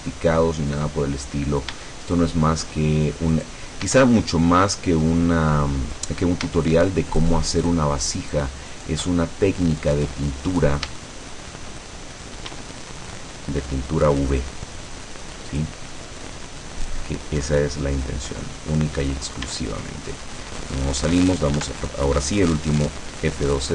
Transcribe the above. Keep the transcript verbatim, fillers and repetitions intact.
picados ni nada por el estilo. Esto no es más que un, quizá mucho más que, una, que un tutorial de cómo hacer una vasija. Es una técnica de pintura, de pintura U V, ¿sí? Que esa es la intención, única y exclusivamente. Como salimos, vamos a, ahora sí el último F doce